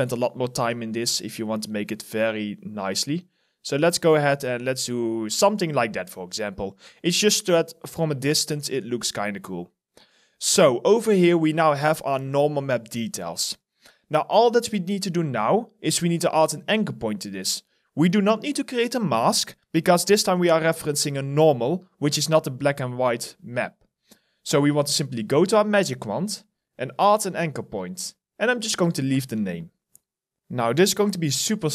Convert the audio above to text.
spend a lot more time in this if you want to make it very nicely. So let's go ahead and let's do something like that, for example. It's just that from a distance it looks kind of cool. So over here we now have our normal map details. Now all that we need to do now is we need to add an anchor point to this. We do not need to create a mask, because this time we are referencing a normal, which is not a black and white map. So we want to simply go to our magic wand and add an anchor point. And I'm just going to leave the name. Now this is going to be super